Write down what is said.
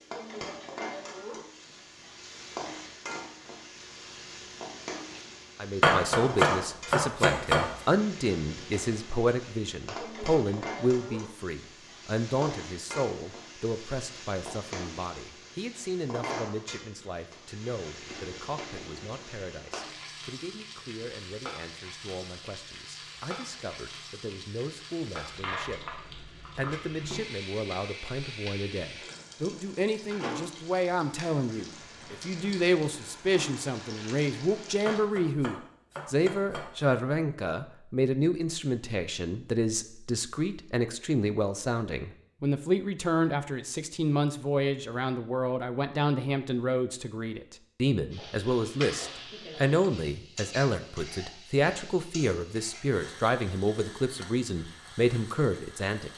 I made my sole business to supplant him. Undimmed is his poetic vision. Poland will be free. Undaunted his soul, though oppressed by a suffering body. He had seen enough of a midshipman's life to know that a cockpit was not paradise, but he gave me clear and ready answers to all my questions. I discovered that there was no schoolmaster in the ship, and that the midshipmen were allowed a pint of wine a day. Don't do anything just the way I'm telling you. If you do, they will suspicion something and raise whoop jamboree-hoo. Xaver Chervenka made a new instrumentation that is discreet and extremely well-sounding. When the fleet returned after its 16 months voyage around the world, I went down to Hampton Roads to greet it. Demon, as well as Liszt, and only, as Ehlert puts it, theatrical fear of this spirit driving him over the cliffs of reason made him curb its antics.